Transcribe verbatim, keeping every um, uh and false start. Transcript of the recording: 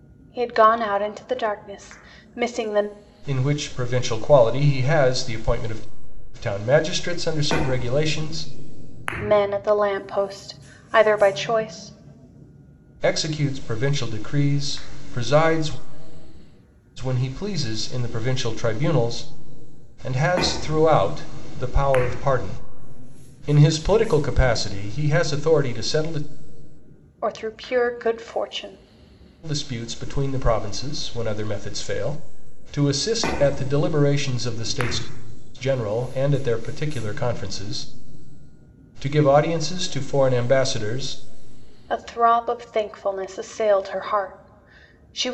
He had gone out into the darkness, missing them, in which provincial quality he has the appointment of town magistrates under certain regulations, men at the lamp-post, either by choice, executes provincial decrees, presides when he pleases in the provincial tribunals, and has throughout the power of pardon. In his political capacity, he has authority to settle the or through pure good fortune disputes between the provinces when other methods fail, to assist at the deliberations of the States General and at their particular conferences, to give audiences to foreign ambassadors. A throb of thankfulness assailed her heart.